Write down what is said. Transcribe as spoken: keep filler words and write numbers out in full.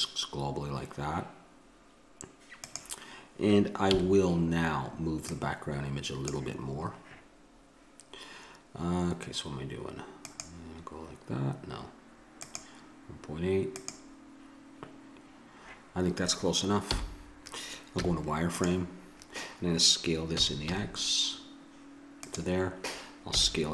globally like that. And I will now move the background image a little bit more. Uh, okay, so what am I doing? I'm gonna go like that. No. one point eight. I think that's close enough. I'll go into wireframe. I'm going to scale this in the X to there. I'll scale